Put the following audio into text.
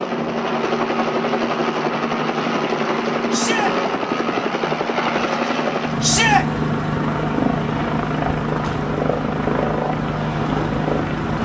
Shit!